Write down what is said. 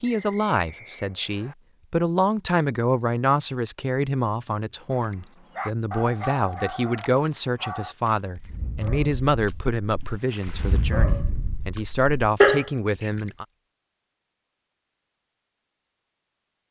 "He is alive," said she, "but a long time ago a rhinoceros carried him off on its horn." Then the boy vowed that he would go in search of his father and made his mother put him up provisions for the journey. And he started off, taking with him an